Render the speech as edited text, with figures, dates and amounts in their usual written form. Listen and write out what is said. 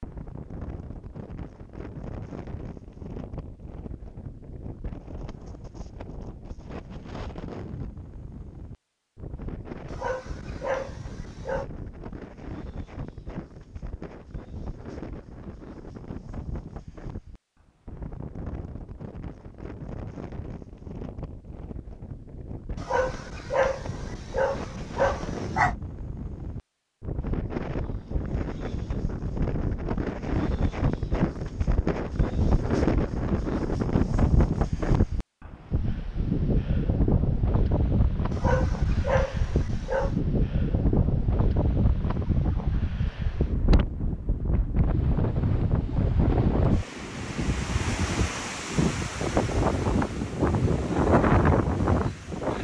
(no speech)